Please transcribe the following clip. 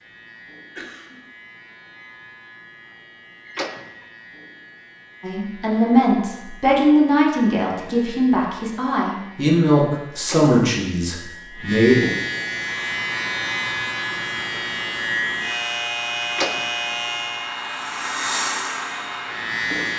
And laments, begging the nightingale to give him back his eye. In milk summer cheese, made